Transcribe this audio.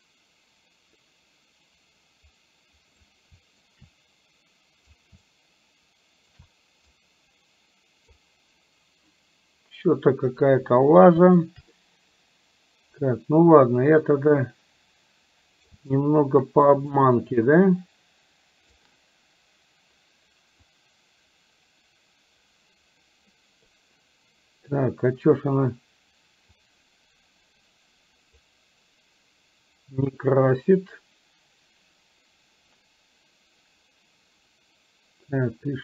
Что-то какая-то лажа. Так, ну ладно, я тогда немного по обманке, да? Так, а чё ж она не красит? Так,